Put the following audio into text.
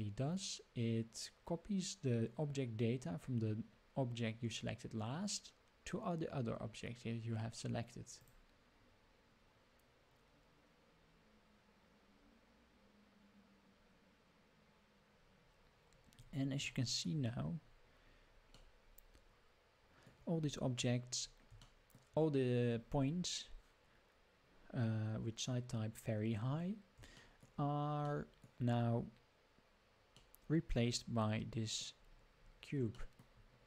it does, it copies the object data from the object you selected last to all the other objects that you have selected. And as you can see now, all these objects, all the points with site type very high are now replaced by this cube.